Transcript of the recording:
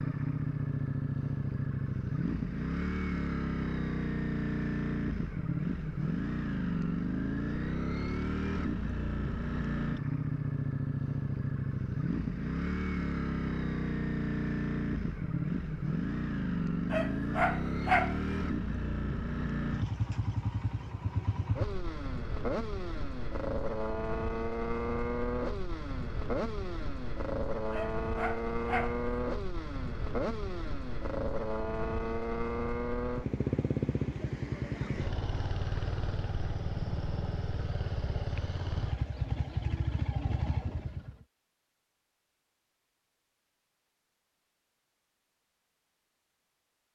(no speech)